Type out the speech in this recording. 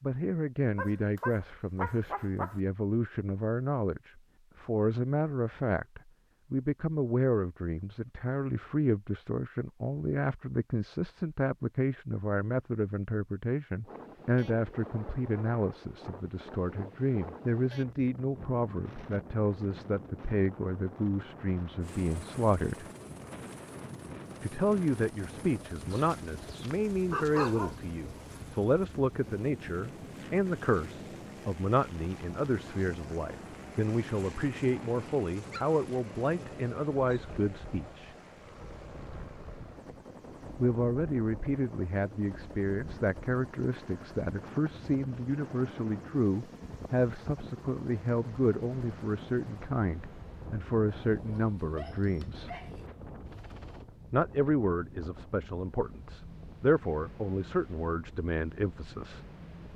But here again we digress from the history of the evolution of our knowledge, for as a matter of fact, we become aware of dreams entirely free of distortion only after the consistent application of our method of interpretation and after complete analysis of the distorted dream. There is indeed no proverb that tells us that the pig or the goose dreams of being slaughtered. To tell you that your speech is monotonous may mean very little to you, so let us look at the nature and the curse of monotony in other spheres of life. Then we shall appreciate more fully how it will blight an otherwise good speech. We have already repeatedly had the experience that characteristics that at first seemed universally true have subsequently held good only for a certain kind and for a certain number of dreams. Not every word is of special importance. Therefore, only certain words demand emphasis.